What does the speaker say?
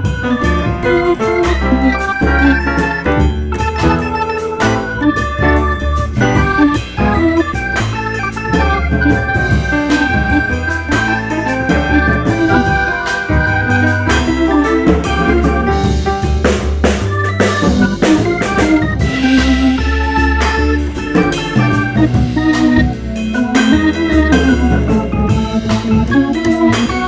(no speech)